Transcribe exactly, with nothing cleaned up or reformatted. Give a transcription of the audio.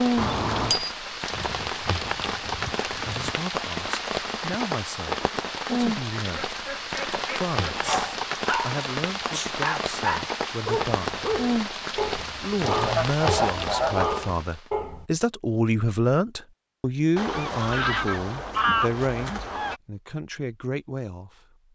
And his father asked, "Now, my son, what have you learned?" "Father, I have learned what dogs say when they bark." "Lord have mercy on us," cried the father. "Is that all you have learnt?" While you or I were born, there reigned, in a country a great way off,